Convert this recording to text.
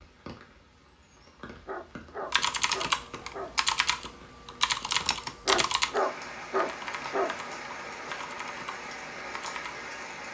(no speech)